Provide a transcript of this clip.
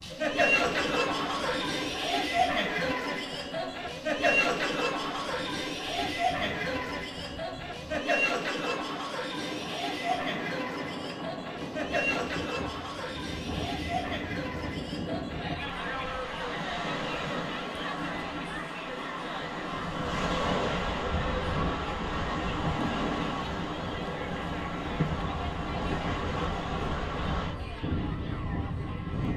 (no speech)